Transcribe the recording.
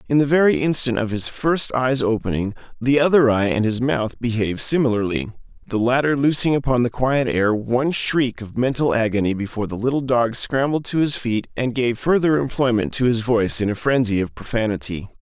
In the very instant of his first eye's opening, the other eye and his mouth behave similarly, the latter loosing upon the quiet air one shriek of mental agony before the little dog scrambled to his feet and gave further employment to his voice in a frenzy of profanity.